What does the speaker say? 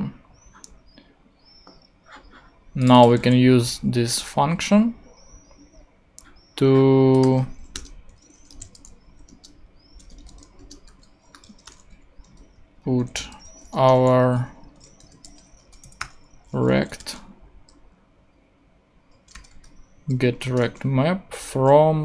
Now we can use this function to put our get rect map from